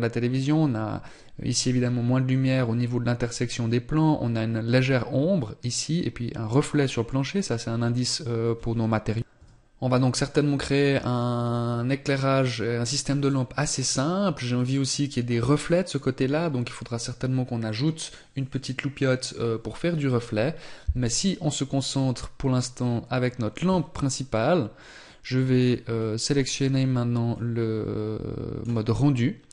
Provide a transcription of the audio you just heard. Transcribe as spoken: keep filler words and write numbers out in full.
La télévision, on a ici évidemment moins de lumière au niveau de l'intersection des plans, on a une légère ombre ici, et puis un reflet sur le plancher, ça c'est un indice euh, pour nos matériaux. On va donc certainement créer un éclairage, un système de lampe assez simple. J'ai envie aussi qu'il y ait des reflets de ce côté-là, donc il faudra certainement qu'on ajoute une petite loupiote euh, pour faire du reflet. Mais si on se concentre pour l'instant avec notre lampe principale, je vais euh, sélectionner maintenant le euh, mode rendu.